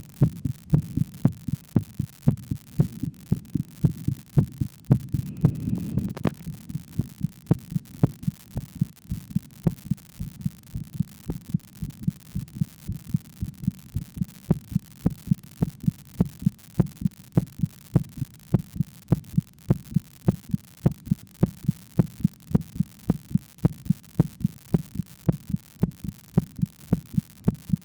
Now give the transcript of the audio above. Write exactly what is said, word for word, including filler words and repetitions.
(no speech)